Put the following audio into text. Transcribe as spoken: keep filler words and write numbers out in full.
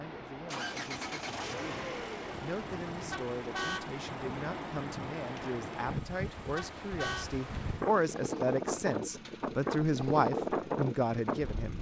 Note that in the story, the temptation did not come to man through his appetite, or his curiosity, or his aesthetic sense, but through his wife, whom God had given him.